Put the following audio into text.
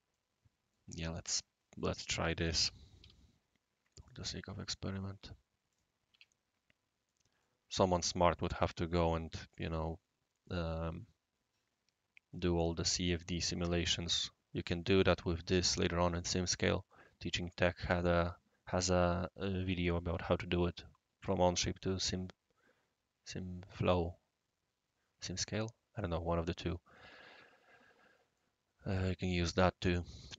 Yeah, let's try this for the sake of experiment. Someone smart would have to go and, you know, do all the CFD simulations. You can do that with this later on in SimScale. Teaching Tech has a video about how to do it from Onshape to SimFlow, SimScale. I don't know, one of the two. You can use that to